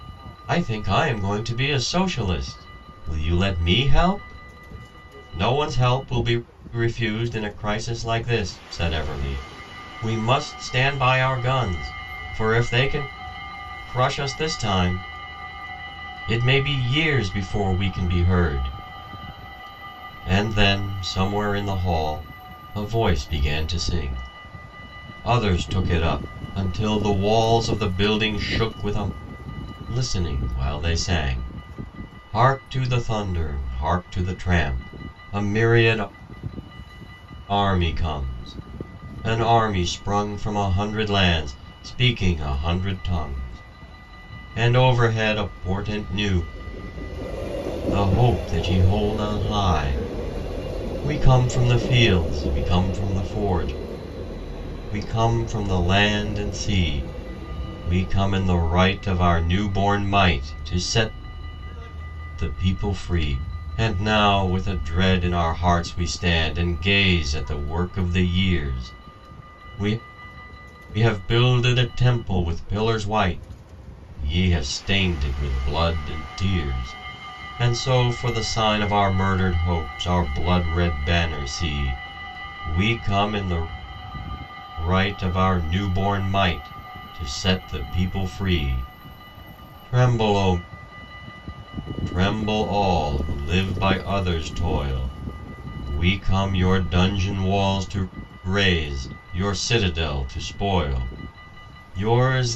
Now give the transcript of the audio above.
I think I am going to be a socialist. Will you let me help?" "No one's help will be refused in a crisis like this," said Everly. "We must stand by our guns, for if they can crush us this time, it may be years before we can be heard." And then, somewhere in the hall, a voice began to sing. Others took it up, until the walls of the building shook with them, listening while they sang. Hark to the thunder, hark to the tramp, a myriad army comes, an army sprung from 100 lands, speaking 100 tongues. And overhead a portent new, the hope that ye hold on high. We come from the fields, we come from the forge, we come from the land and sea. We come in the right of our newborn might to set the people free. And now with a dread in our hearts we stand and gaze at the work of the years. We have builded a temple with pillars white, ye have stained it with blood and tears. And so for the sign of our murdered hopes, our blood-red banner see. We come in the right of our newborn might to set the people free. Tremble, O tremble all who live by others' toil. We come your dungeon walls to raze, your citadel to spoil. Yours